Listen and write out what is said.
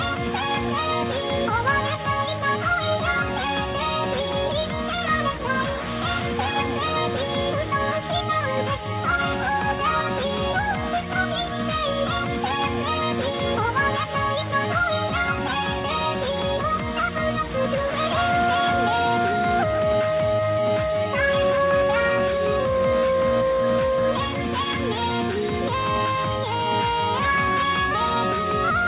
(no speech)